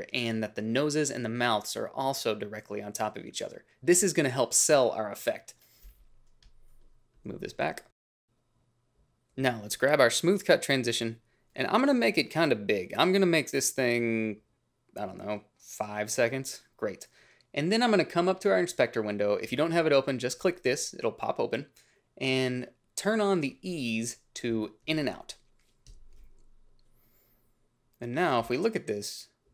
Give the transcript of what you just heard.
and that the noses and the mouths are also directly on top of each other. This is going to help sell our effect. Move this back. Now let's grab our smooth cut transition, and I'm going to make it kind of big. I'm going to make this thing, I don't know, 5 seconds. Great. And then I'm going to come up to our inspector window. If you don't have it open, just click this. It'll pop open. And turn on the ease to in and out. And now if we look at this,